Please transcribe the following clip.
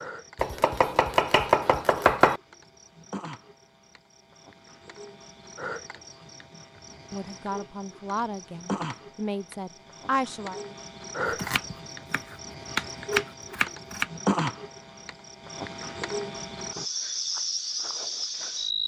Would have got upon Falada again. The maid said, I shall write.